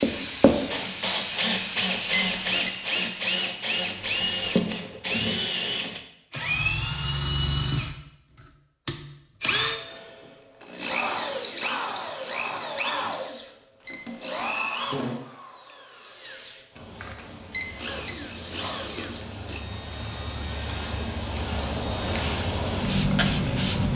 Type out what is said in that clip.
(no speech)